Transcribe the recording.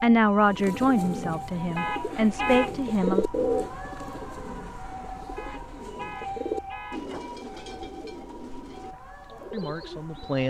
And now Roger joined himself to him, and spake to him remarks on the plan.